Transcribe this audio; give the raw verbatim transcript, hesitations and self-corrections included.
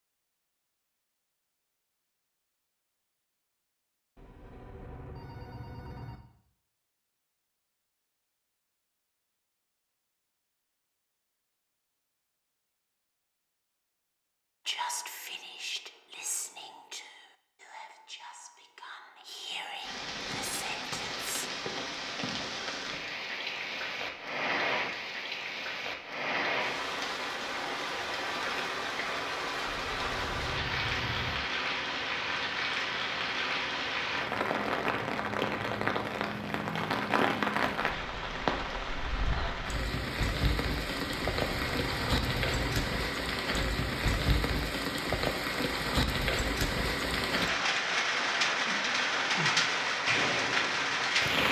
Just finished listening to. You have just begun hearing the sentence.